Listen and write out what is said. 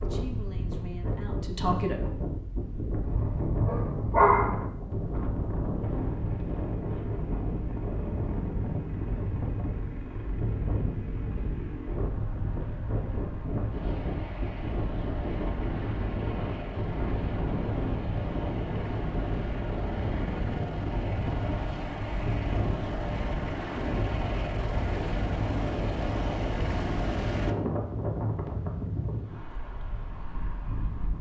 Chamberlains ran out to talk it over.